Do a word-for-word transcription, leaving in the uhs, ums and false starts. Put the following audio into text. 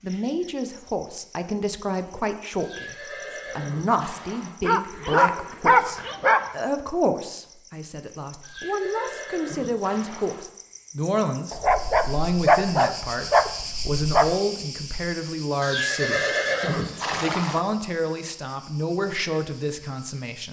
The Major's horse I can describe quite shortly. A nasty, big, black horse. Of course, I said at last, one must consider one's horse. New Orleans, lying within that part, was an old and comparatively large city. They can voluntarily stop nowhere short of this consummation.